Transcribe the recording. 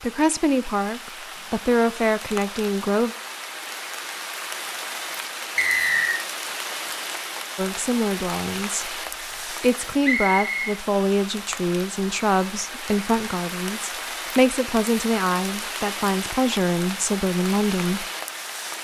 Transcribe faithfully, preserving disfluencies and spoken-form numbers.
The Crespigny Park, a thoroughfare connecting Grove, similar dwellings. Its clean breath, with foliage of trees and shrubs in front gardens, makes it pleasant to the eye that finds pleasure in suburban London.